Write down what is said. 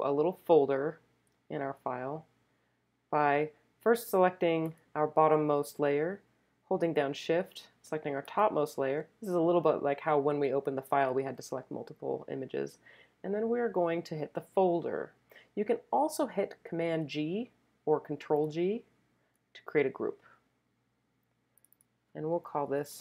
a little folder in our file by first selecting our bottommost layer, holding down Shift, selecting our topmost layer. This is a little bit like how when we opened the file we had to select multiple images. And then we're going to hit the folder. You can also hit Command G or Control G to create a group. And we'll call this